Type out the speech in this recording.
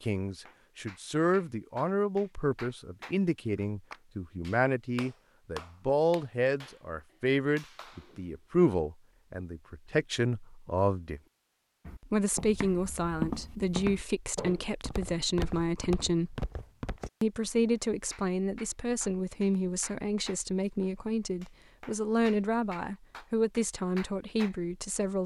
kings should serve the honorable purpose of indicating to humanity that bald heads are favored with the approval and the protection of Din. Whether speaking or silent, the Jew fixed and kept possession of my attention. He proceeded to explain that this person with whom he was so anxious to make me acquainted was a learned rabbi, who at this time taught Hebrew to several